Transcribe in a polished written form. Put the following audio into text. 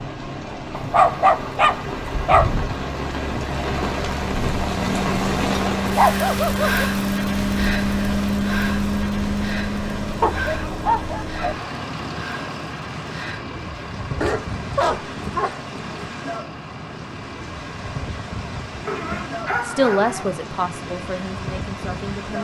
Still less was it possible for him to make himself independent.